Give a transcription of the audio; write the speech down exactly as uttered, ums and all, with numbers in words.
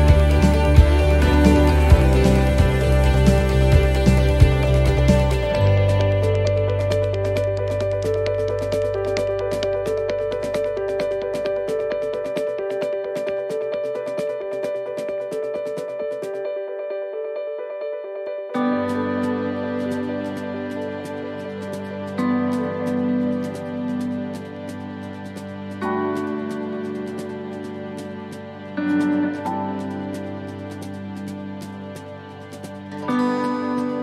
(no speech)